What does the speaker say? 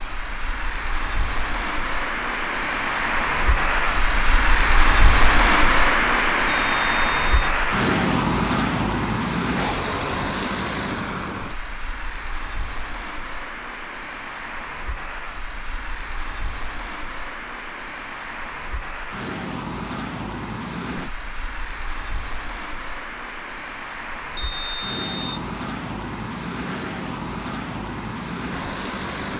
(no speech)